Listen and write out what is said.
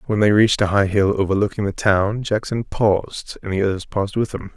When they reached a high hill overlooking the town, Jackson paused, and the others paused with him.